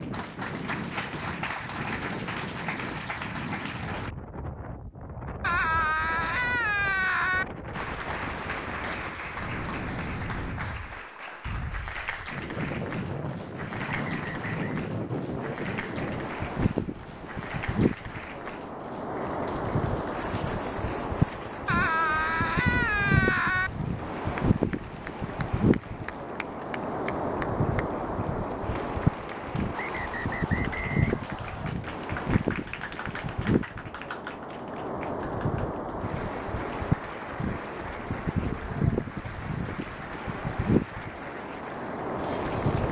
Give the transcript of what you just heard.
(no speech)